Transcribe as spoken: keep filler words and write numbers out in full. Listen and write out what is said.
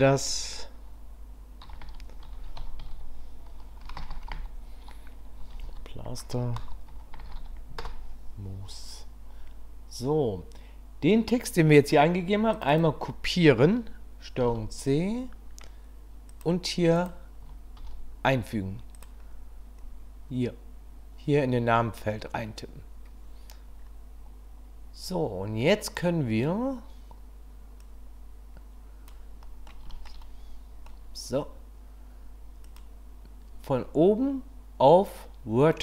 das Plaster Moos. So, den Text, den wir jetzt hier eingegeben haben, einmal kopieren, Steuerung C und hier einfügen. Hier, hier in den Namenfeld eintippen. So, und jetzt können wir so von oben auf Word